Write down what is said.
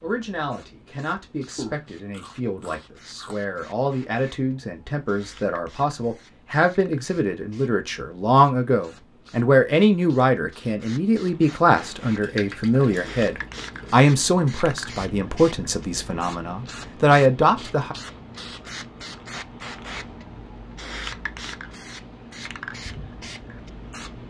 Originality cannot be expected in a field like this, where all the attitudes and tempers that are possible have been exhibited in literature long ago, and where any new writer can immediately be classed under a familiar head. I am so impressed by the importance of these phenomena that I adopt the